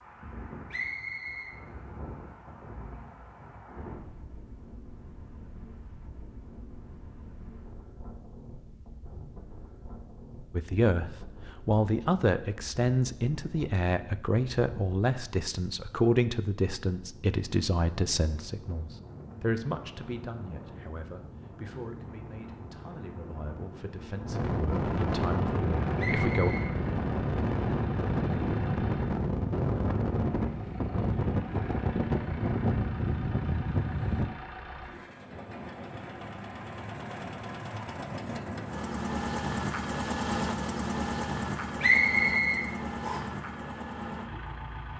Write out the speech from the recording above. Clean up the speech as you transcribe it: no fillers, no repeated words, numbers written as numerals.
with the Earth, while the other extends into the air a greater or less distance according to the distance it is desired to send signals. There is much to be done yet, however, before it can be made entirely reliable for defensive work in time of war. If we go